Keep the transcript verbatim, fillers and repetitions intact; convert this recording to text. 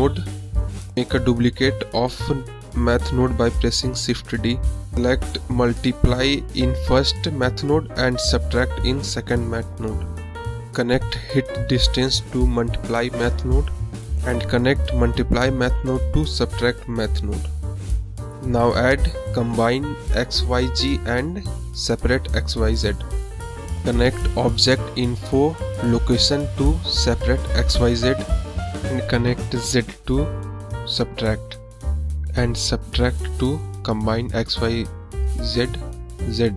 node. Make a duplicate of math node by pressing shift D. Select multiply in first math node and subtract in second math node. Connect hit distance to multiply math node and connect multiply math node to subtract math node. Now add combine X Y Z and separate X Y Z. Connect object info location to separate X Y Z and connect Z to subtract and subtract to combine X Y Z Z.